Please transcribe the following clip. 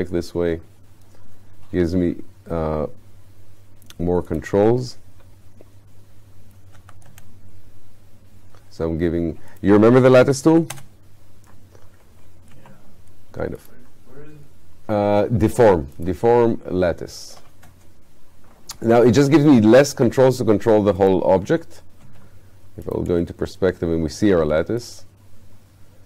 this way gives me more controls. So I'm giving, you remember the lattice tool? Yeah. Kind of. Where is it? Deform lattice. Now it just gives me less controls to control the whole object. If I'll go into perspective and we see our lattice,